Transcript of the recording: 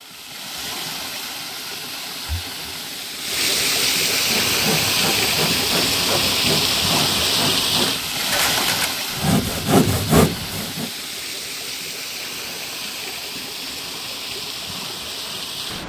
(no speech)